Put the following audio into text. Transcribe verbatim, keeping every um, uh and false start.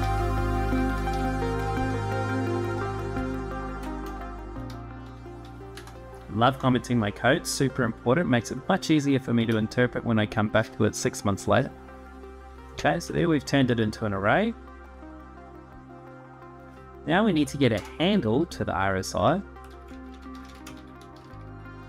Love commenting my code, super important, makes it much easier for me to interpret when I come back to it six months later. Okay, so there we've turned it into an array. Now we need to get a handle to the R S I.